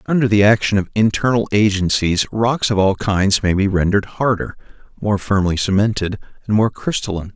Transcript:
Under the action of internal agencies, rocks of all kinds may be rendered harder, more firmly cemented, and more crystalline.